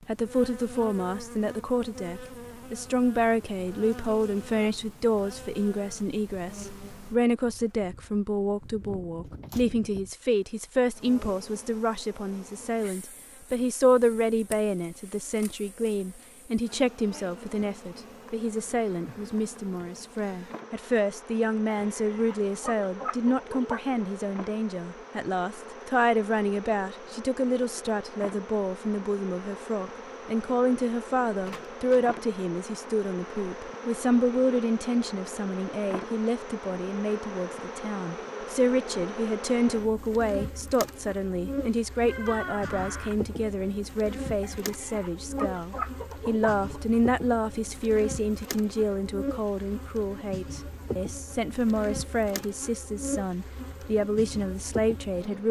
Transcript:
At the foot of the foremast and at the quarter-deck, a strong barricade, loopholed and furnished with doors for ingress and egress, ran across the deck from bulwark to bulwark. Leaping to his feet, his first impulse was to rush upon his assailant, but he saw the ready bayonet of the sentry gleam, and he checked himself with an effort, for his assailant was Mr. Maurice Frere. At first, the young man so rudely assailed did not comprehend his own danger. At last, tired of running about, she took a little strut leather ball from the bosom of her frock, and calling to her father, threw it up to him as he stood on the poop. With some bewildered intention of summoning aid, he left the body and made towards the town. Sir Richard, who had turned to walk away, stopped suddenly, and his great white eyebrows came together in his red face with a savage scowl. He laughed, and in that laugh his fury seemed to congeal into a cold and cruel hate. This, sent for Maurice Frere, his sister's son. The abolition of the slave trade had